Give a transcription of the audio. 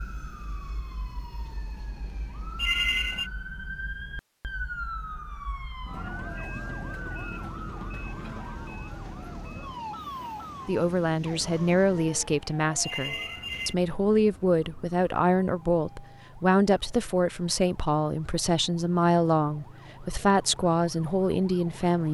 The overlanders had narrowly escaped a massacre. It's made wholly of wood, without iron or bolt, wound up to the fort from St. Paul in processions a mile long, with fat squaws and whole Indian families